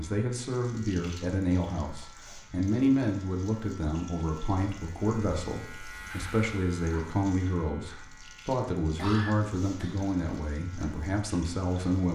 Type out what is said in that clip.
They had served beer at an alehouse, and many men who had looked at them over a pint or quart vessel, especially as they were comely girls, thought that it was very hard for them to go in that way, and perhaps themselves and women